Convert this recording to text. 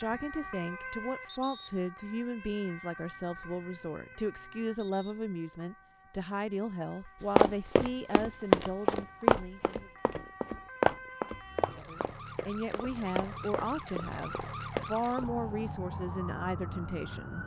Shocking to think to what falsehood human beings like ourselves will resort to excuse a love of amusement, to hide ill health, while they see us indulging freely. And yet we have, or ought to have, far more resources in either temptation.